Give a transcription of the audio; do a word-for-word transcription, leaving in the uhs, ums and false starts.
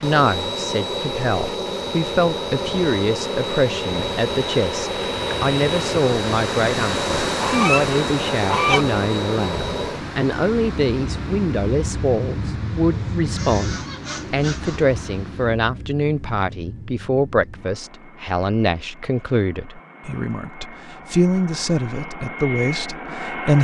No, said Capel, who felt a furious oppression at the chest. I never saw my great-uncle. He might even shout her name aloud, and only these windowless walls would respond. And for dressing for an afternoon party before breakfast, Helen Nash concluded, he remarked, feeling the set of it at the waist, and